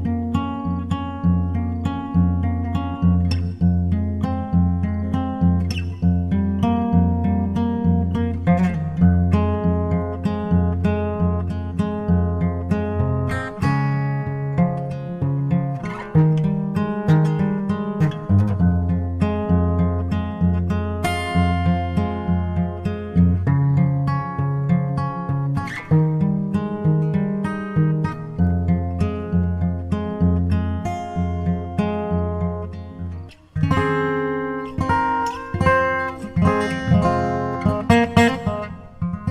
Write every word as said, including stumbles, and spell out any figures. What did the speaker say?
(no speech)